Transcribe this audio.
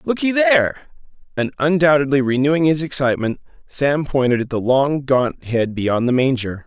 "Looky there!" And undoubtedly renewing his excitement, Sam pointed at the long, gaunt head beyond the manger.